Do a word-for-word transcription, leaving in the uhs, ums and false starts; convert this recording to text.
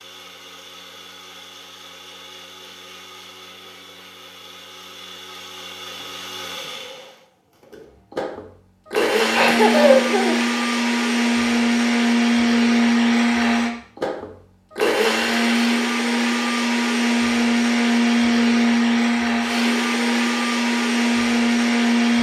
(no speech)